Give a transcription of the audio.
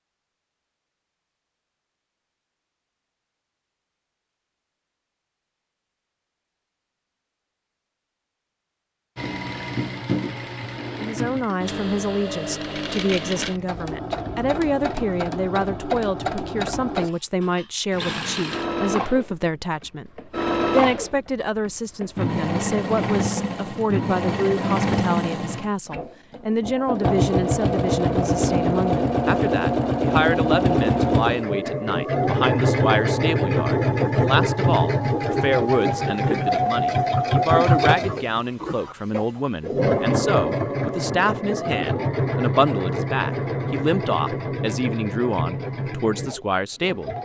his own eyes from his allegiance to the existing government. At every other period they rather toiled to procure something which they might share with the chief, as a proof of their attachment, than expected other assistance from him, save what was afforded by the rude hospitality of his castle, and the general division and subdivision of his estate among them. After that, he hired 11 men to lie in wait at night behind the squire's stable yard, and last of all, for fair woods and a good bit of money, he borrowed a ragged gown and cloak from an old woman, and so, with a staff in his hand and a bundle at his back, he limped off, as evening drew on, towards the squire's stable.